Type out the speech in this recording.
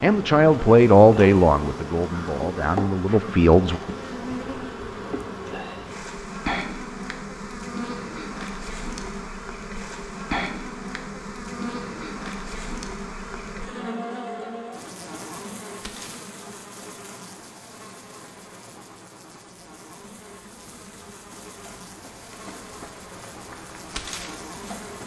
And the child played all day long with the golden ball down in the little fields.